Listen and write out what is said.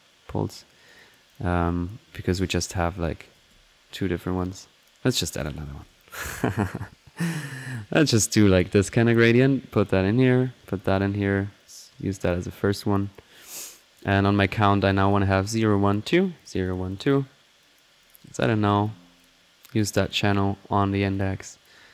pulls, because we just have like 2 different ones. Let's just add another one. Let's just do like this kind of gradient, put that in here, put that in here, use that as the first one. And on my count, I now want to have 0, 1, 2, 0, 1, 2. Set a null, use that channel on the index,